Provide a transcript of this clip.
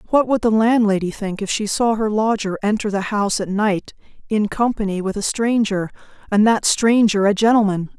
What would the landlady think if she saw her lodger enter the house at night in company with a stranger, and that stranger a gentleman?